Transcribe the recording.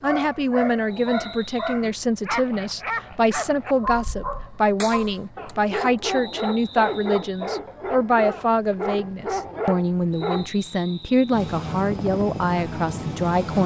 Unhappy women are given to protecting their sensitiveness by cynical gossip, by whining, by high church and New Thought religions, or by a fog of vagueness. Morning when the wintry sun peered like a hard yellow eye across the dry corn